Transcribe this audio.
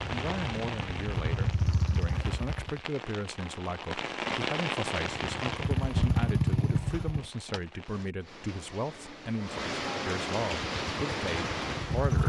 Rather more than a year later, during his unexpected appearance in Sulaco, he had emphasized his uncompromising attitude with the freedom of sincerity permitted to his wealth and influence. There is love, good faith, order,